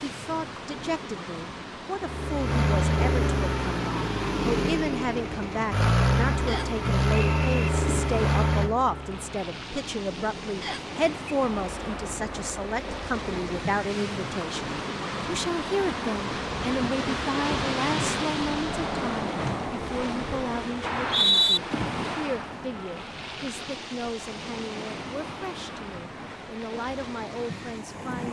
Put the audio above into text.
He thought dejectedly what a fool he was ever to have come back, or even having come back, not to have taken greater pains to stay up aloft instead of pitching abruptly head foremost into such a select company without an invitation. You shall hear it then, and it may be by the last slow moments of time before you go out into eternity. Queer figure, his thick nose and hanging lip were fresh to me in the light of my old friend's fine